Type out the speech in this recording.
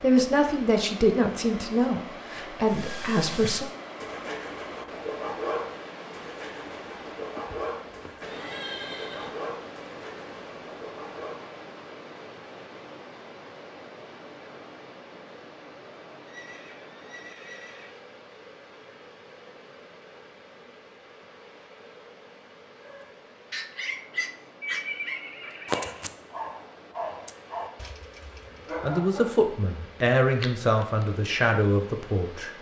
There was nothing that she did not seem to know, and as for some, and there was a footman airing himself under the shadow of the porch.